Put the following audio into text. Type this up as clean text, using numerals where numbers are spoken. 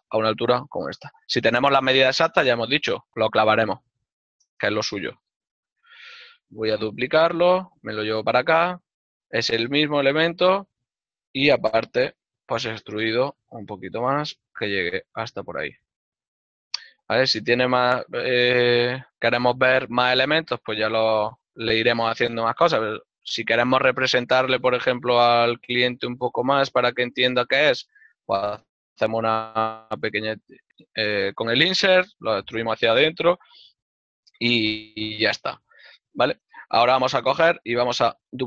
a una altura como esta. Si tenemos las medidas exactas, ya hemos dicho, lo clavaremos, que es lo suyo. Voy a duplicarlo, me lo llevo para acá, es el mismo elemento y aparte, pues he extruido un poquito más que llegue hasta por ahí. A ver, si tiene más, queremos ver más elementos, pues ya le iremos haciendo más cosas. Pero si queremos representarle, por ejemplo, al cliente un poco más para que entienda qué es, pues hacemos una pequeña con el insert, lo destruimos hacia adentro y ya está, ¿vale? Ahora vamos a coger y vamos a duplicar